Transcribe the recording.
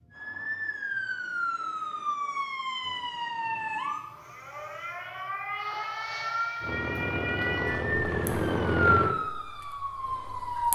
(no speech)